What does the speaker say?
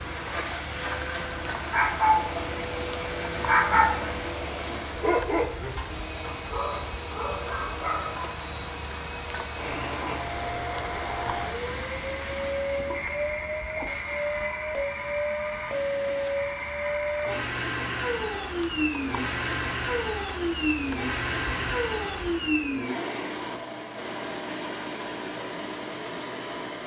(no speech)